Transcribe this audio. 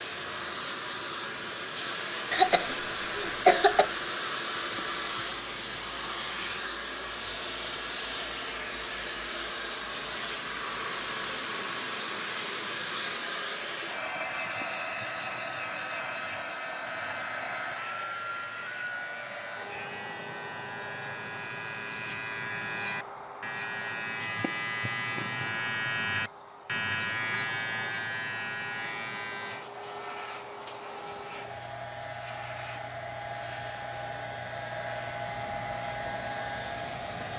(no speech)